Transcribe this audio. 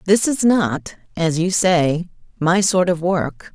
This is not, as you say, my sort of work.